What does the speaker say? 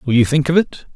Will you think of it?